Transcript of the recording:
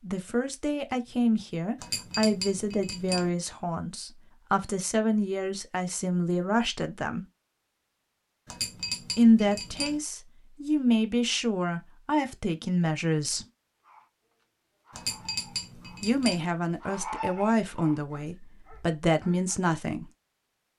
The first day I came here, I visited various haunts. After 7 years, I simply rushed at them. In that case, you may be sure I have taken measures. You may have unearthed a wife on the way, but that means nothing.